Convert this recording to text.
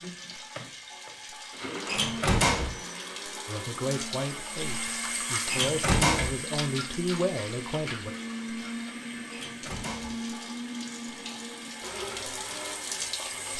But the great white ape, whose ferocity was only too well acquainted with.